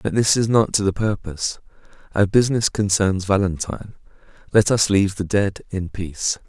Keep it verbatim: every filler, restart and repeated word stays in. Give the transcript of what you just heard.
But this is not to the purpose. Our business concerns Valentine. Let us leave the dead in peace.